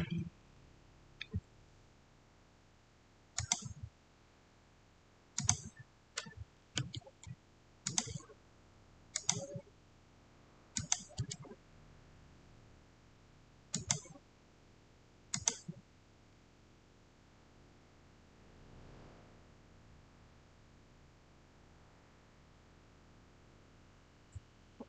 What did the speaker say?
(no speech)